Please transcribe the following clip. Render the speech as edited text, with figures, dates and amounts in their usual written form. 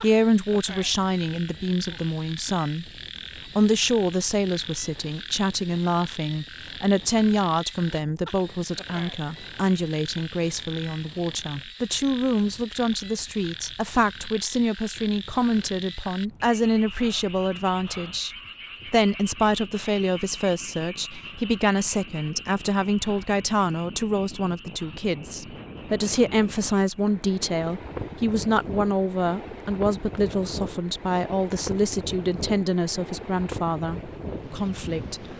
Gear and water were shining in the beams of the morning sun. On the shore the sailors were sitting, chatting and laughing, and at 10 yards from them the boat was at anchor, undulating gracefully on the water. The 2 rooms looked onto the street, a fact which Signor Pastrini commented upon as an inappreciable advantage. Then, in spite of the failure of his first search, he began a second, after having told Gaetano to roast one of the 2 kids. Let us here emphasize one detail. He was not won over, and was but little softened by all the solicitude and tenderness of his grandfather. Conflict,